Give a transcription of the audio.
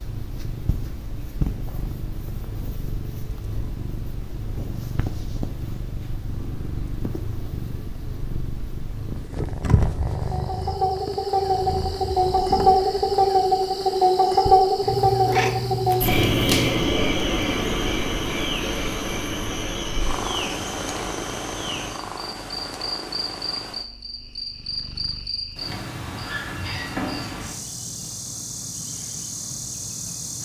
(no speech)